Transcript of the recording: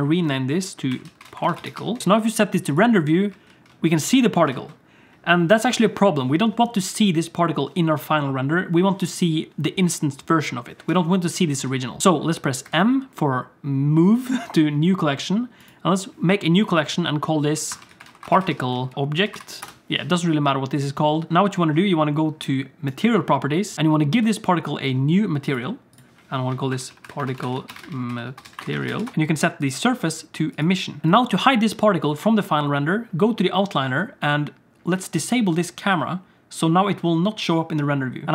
rename this to particle. So now if you set this to render view, we can see the particle. And that's actually a problem. We don't want to see this particle in our final render. We want to see the instanced version of it. We don't want to see this original. So let's press M for move to new collection. And let's make a new collection and call this particle object. Yeah, it doesn't really matter what this is called. Now what you want to do, you want to go to material properties and you want to give this particle a new material. And I want to call this particle material. And you can set the surface to emission. And now to hide this particle from the final render, go to the outliner and let's disable this camera. So now it will not show up in the render view.